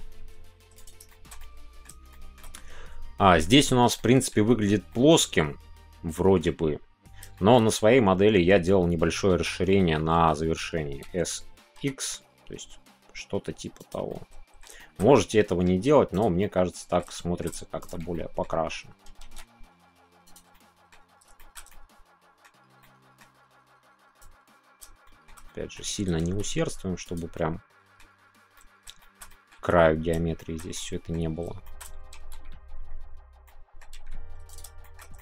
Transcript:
Здесь у нас, в принципе, выглядит плоским, вроде бы. Но на своей модели я делал небольшое расширение на завершении SX. То есть что-то типа того. Можете этого не делать, но мне кажется, так смотрится как-то более покрашено. Опять же, сильно не усердствуем, чтобы прям к краю геометрии здесь все это не было.